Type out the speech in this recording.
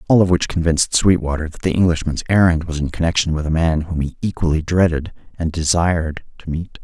all of which convinced Sweetwater that the Englishman's errand was in connection with a man whom he equally dreaded and desired to meet.